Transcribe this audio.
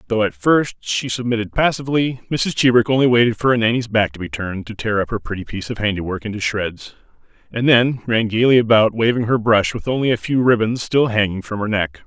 Though at first she submitted passively, Mrs. Cheebrick only waited for Anani's back to be turned to tear up her pretty piece of handiwork into shreds, and then ran gaily about waving her brush with only a few ribbons still hanging from her neck.